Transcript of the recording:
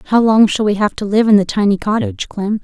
How long shall we have to live in the tiny cottage, Clem?